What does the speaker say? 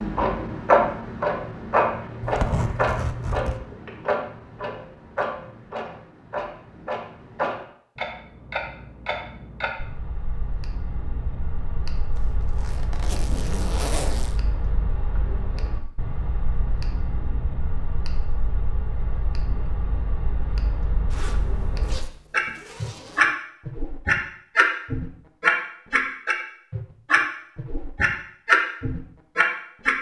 (no speech)